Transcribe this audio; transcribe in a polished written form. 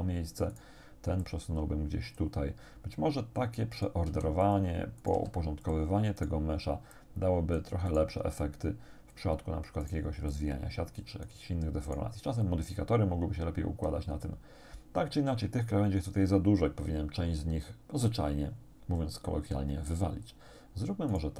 miejsce. Ten przesunąłbym gdzieś tutaj. Być może takie przeorderowanie, pouporządkowywanie tego mesza dałoby trochę lepsze efekty w przypadku na przykład jakiegoś rozwijania siatki czy jakichś innych deformacji. Czasem modyfikatory mogłyby się lepiej układać na tym. Tak czy inaczej, tych krawędzi jest tutaj za dużo i powinienem część z nich zwyczajnie, mówiąc kolokwialnie, wywalić. Zróbmy może tak.